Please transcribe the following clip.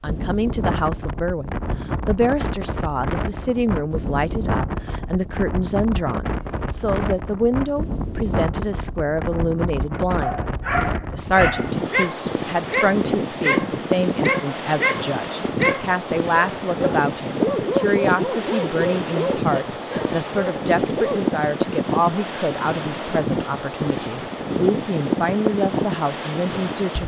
On coming to the house of Berwin, the barrister saw that the sitting room was lighted up and the curtains undrawn, so that the window presented a square of illuminated blind. The sergeant, who had sprung to his feet at the same instant as the judge, cast a last look about him, curiosity burning in his heart, and a sort of desperate desire to get all he could out of his present opportunity. Lucien finally left the house and went in search of